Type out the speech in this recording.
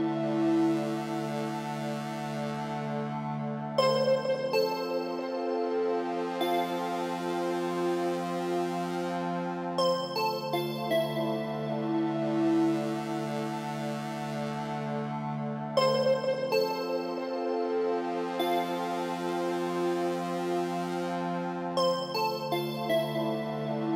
(no speech)